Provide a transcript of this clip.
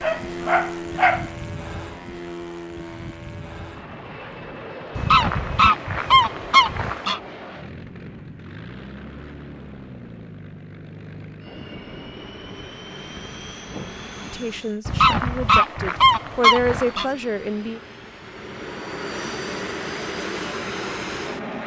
Should be rejected, for there is a pleasure in being